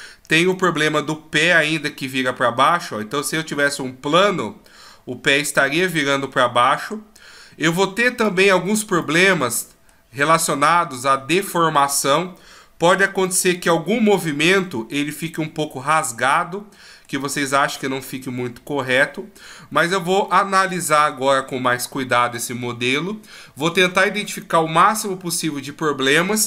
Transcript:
Tem o problema do pé ainda que vira para baixo, ó. Então se eu tivesse um plano, o pé estaria virando para baixo. Eu vou ter também alguns problemas relacionados à deformação. Pode acontecer que algum movimento ele fique um pouco rasgado, que vocês acham que não fique muito correto, mas eu vou analisar agora com mais cuidado esse modelo, vou tentar identificar o máximo possível de problemas